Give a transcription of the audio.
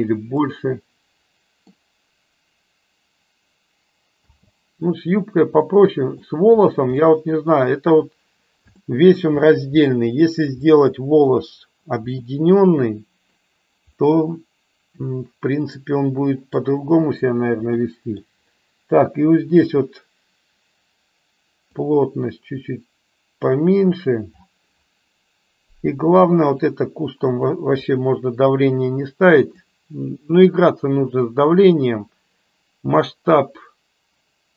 или больше. Ну, с юбкой попроще. С волосом, я вот не знаю, это вот весь он раздельный. Если сделать волос объединенный, то в принципе он будет по-другому себя, наверное, вести. Так, и вот здесь вот плотность чуть-чуть поменьше. И главное, вот это кустом вообще можно давление не ставить. Но играться нужно с давлением. Масштаб